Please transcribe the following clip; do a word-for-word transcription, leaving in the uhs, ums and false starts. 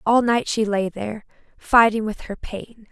All night she lay there, fighting with her pain.